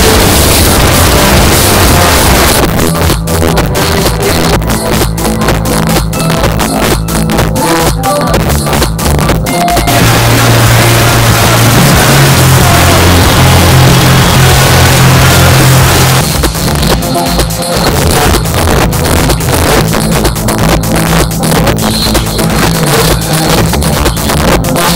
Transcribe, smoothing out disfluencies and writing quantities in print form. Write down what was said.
(no speech)